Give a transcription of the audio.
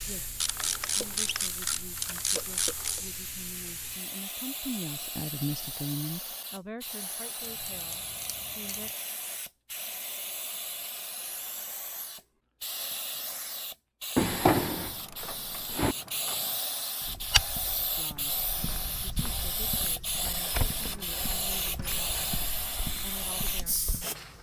Yes, I wish I would reconsider your determination and accompany us out of Mr. Gaiman. Albert turned frightfully pale. He injected...